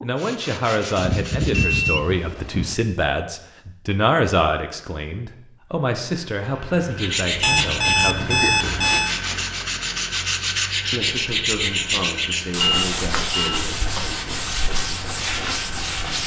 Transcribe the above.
Now when Shahrazad had ended her story of the two Sinbads, Dunarazad exclaimed, "O my sister, how pleasant is thy tale, and how tasteful!" Yes, it has chosen tongue to say that no doubt